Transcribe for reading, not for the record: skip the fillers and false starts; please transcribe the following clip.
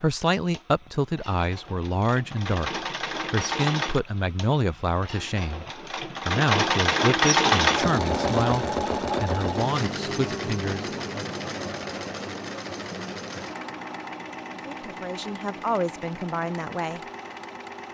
Her slightly up-tilted eyes were large and dark. Her skin put a magnolia flower to shame. Her mouth was lifted in a charming smile, and her long, exquisite fingers. Food preparation have always been combined that way.